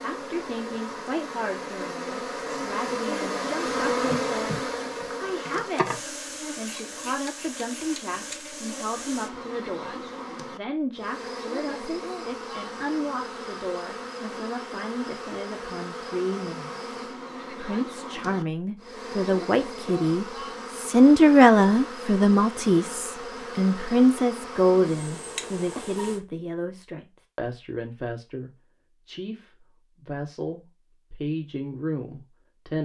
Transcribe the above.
After thinking quite hard for a minute, Raggedy Ann jumped up and said, "I have it!" Then she caught up the jumping Jack and held him up to the door. Then Jack slid up his stick and unlocked the door, and Philip finally decided upon 3 names: Prince Charming for the White Kitty, Cinderella for the Maltese, and Princess Golden for the kitty with the yellow stripes. Faster and faster. Chief, vassal, page, and groom.